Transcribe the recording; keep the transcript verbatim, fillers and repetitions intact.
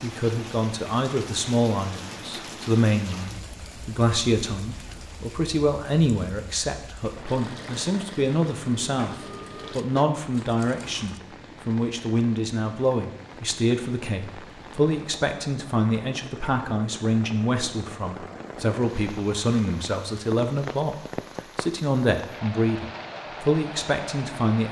We could have gone to either of the small islands, to the mainland, the Glacier Tongue, or pretty well anywhere except Hut Point. There seems to be another from south, but none from the direction from which the wind is now blowing. We steered for the Cape, fully expecting to find the edge of the pack ice ranging westward from it. Several people were sunning themselves at eleven o'clock, sitting on deck and breathing, fully expecting to find the